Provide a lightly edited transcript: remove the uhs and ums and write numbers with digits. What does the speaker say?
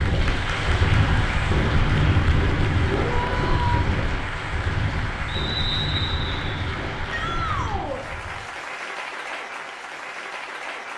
(no speech)